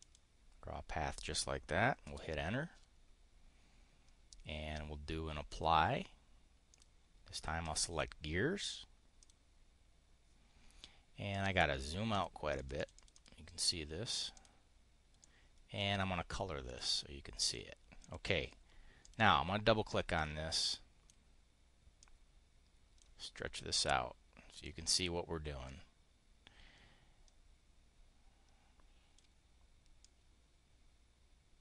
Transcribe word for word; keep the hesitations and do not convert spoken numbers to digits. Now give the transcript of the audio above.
Draw a path just like that. We'll hit enter. And we'll do an apply. This time I'll select gears. And I gotta zoom out quite a bit. You can see this. And I'm gonna color this so you can see it. Okay. Now I'm gonna double click on this. Stretch this out so you can see what we're doing.